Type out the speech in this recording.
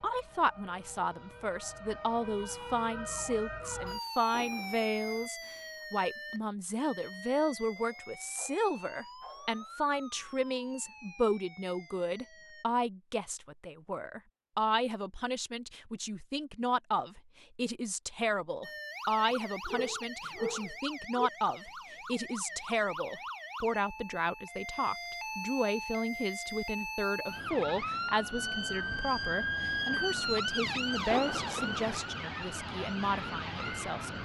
I thought when I saw them first that all those fine silks and fine veils, why, Mamselle, their veils were worked with silver, and fine trimmings boded no good. I guessed what they were. I have a punishment which you think not of. It is terrible. I have a punishment which you think not of. It is terrible. Poured out the draught as they talked, Drouet filling his to within a third of full, as was considered proper, and Hurstwood taking the barest suggestion of whiskey and modifying it with seltzer.